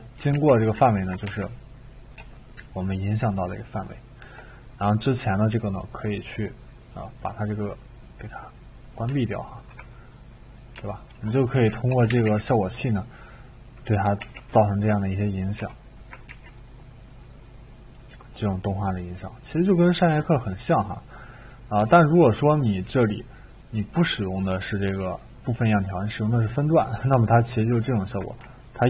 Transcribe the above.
经过这个范围呢，就是我们影响到的一个范围。然后之前的这个呢，可以去把它这个给它关闭掉哈，对吧？你就可以通过这个效果器呢，对它造成这样的一些影响，这种动画的影响，其实就跟善业课很像哈。但如果说你这里你不使用的是这个部分样条，你使用的是分段，那么它其实就是这种效果。它